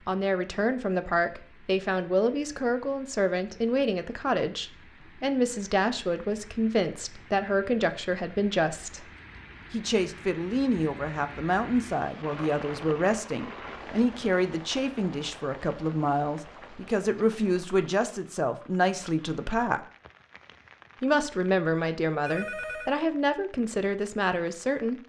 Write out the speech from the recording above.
On their return from the park, they found Willoughby's curricle and servant in waiting at the cottage, and Mrs. Dashwood was convinced that her conjecture had been just. He chased Fidilini over half the mountainside while the others were resting, and he carried the chafing dish for a couple of miles because it refused to adjust itself nicely to the path. You must remember, my dear mother, that I have never considered this matter as certain.